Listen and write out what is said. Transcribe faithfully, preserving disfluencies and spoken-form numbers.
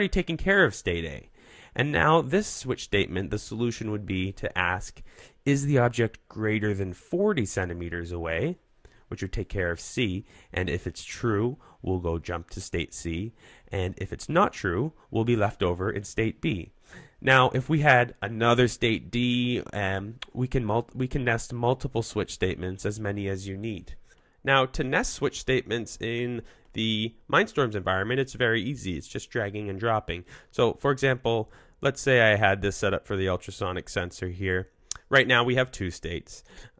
taken care of state A. And now this switch statement, the solution would be to ask, is the object greater than forty centimeters away, which would take care of C, and if it's true, we'll go jump to state C, and if it's not true, we'll be left over in state B. Now, if we had another state D, um, we can mul we can nest multiple switch statements, as many as you need. Now, to nest switch statements in the Mindstorms environment, it's very easy. It's just dragging and dropping. So, for example, let's say I had this set up for the ultrasonic sensor here. Right now we have two states.